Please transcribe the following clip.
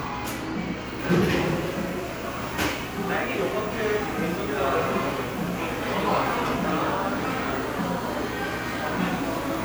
(no speech)